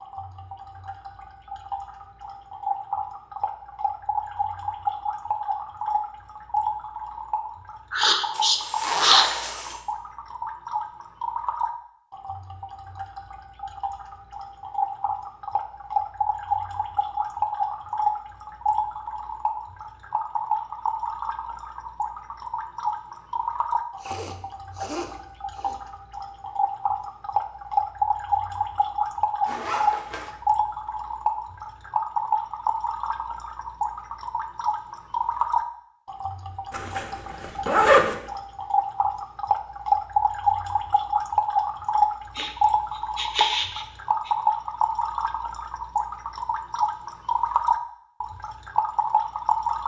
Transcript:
(no speech)